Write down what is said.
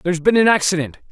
There's been an accident.